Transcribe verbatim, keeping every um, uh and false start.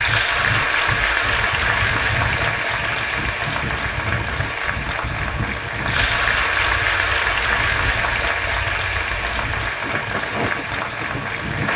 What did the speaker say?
(no speech)